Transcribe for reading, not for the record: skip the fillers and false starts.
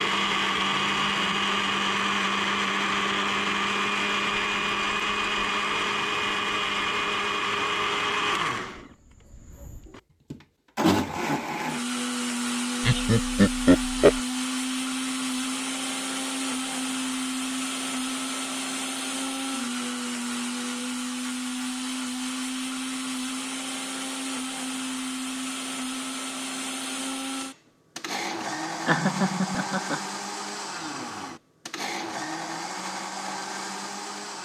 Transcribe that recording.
(no speech)